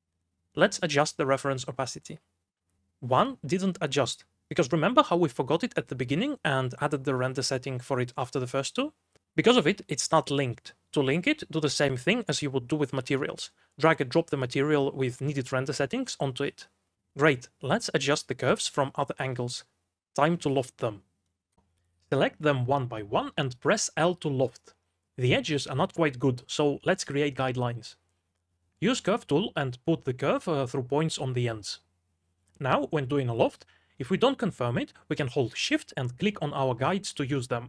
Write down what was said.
Let's adjust the reference opacity. 1 didn't adjust, because remember how we forgot it at the beginning and added the render setting for it after the first 2? Because of it, it's not linked. To link it, do the same thing as you would do with materials. Drag and drop the material with needed render settings onto it. Great, let's adjust the curves from other angles. Time to loft them. Select them one by one and press L to loft. The edges are not quite good, so let's create guidelines. Use Curve tool and put the curve through points on the ends. Now, when doing a loft, if we don't confirm it, we can hold Shift and click on our guides to use them.